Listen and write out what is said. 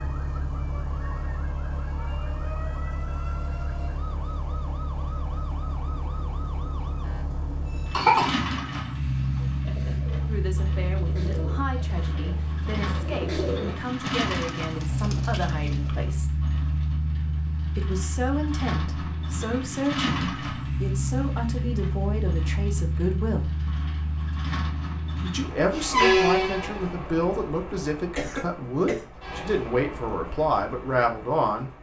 Through this affair with little high tragedy, then escape and come together again in some other hiding place. It was so intent, so searching, yet so utterly devoid of a trace of goodwill. Did you ever see a flycatcher with a bill that looked as if it could cut wood? She didn't wait for a reply, but rattled on.